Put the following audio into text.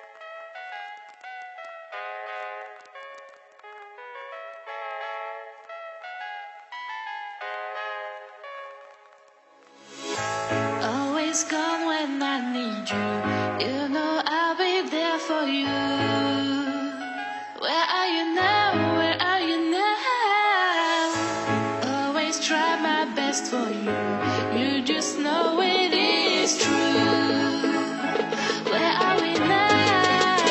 Always come when I need you. You know I'll be there for you. Where are you now? Where are you now? Always try my best for you. You just know it is true. Where are we now?